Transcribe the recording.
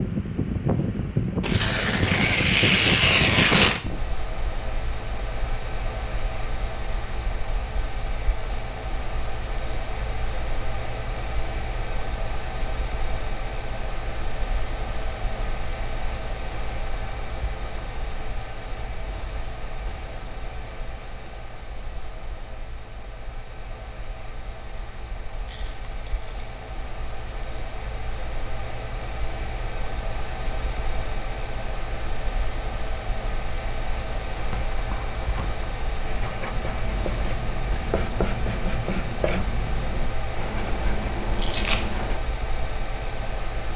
(no speech)